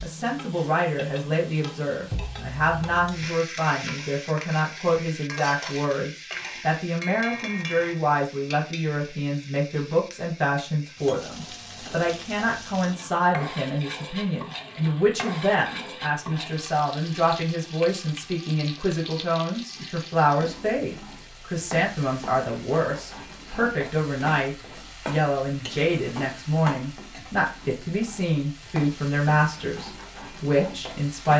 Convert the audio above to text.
A sensible writer has lately observed (I have not his work by me, therefore cannot quote his exact words) that the Americans very wisely let the Europeans make their books and fashions for them; but I cannot coincide with him in this opinion. "And which of them," asked Mr. Salvin, dropping his voice and speaking in quizzical tones, "do your flowers fade?" "Chrysanthemums are the worst. Perfect overnight, yellow and jaded next morning, not fit to be seen, food from their masters, which, in spite